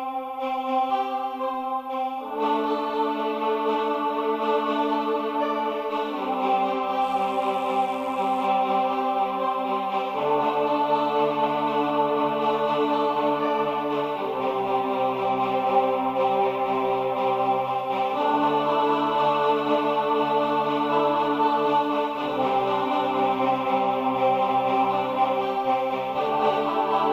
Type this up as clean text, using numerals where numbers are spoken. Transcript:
(no speech)